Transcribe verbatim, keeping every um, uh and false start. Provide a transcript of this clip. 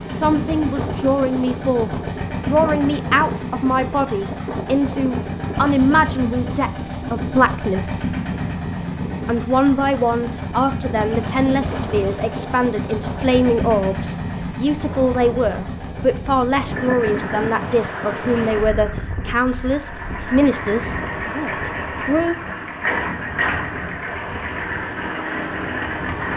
Something was drawing me forward, drawing me out of my body into unimaginable depths of blackness. And one by one, after them, the ten lesser spheres expanded into flaming orbs. Beautiful they were, but far less glorious than that disk of whom they were the counsellors, ministers. What? Grew